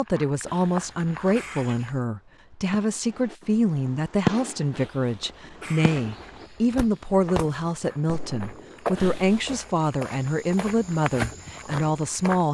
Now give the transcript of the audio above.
that it was almost ungrateful in her to have a secret feeling that the Helston vicarage, nay, even the poor little house at Milton, with her anxious father and her invalid mother, and all the small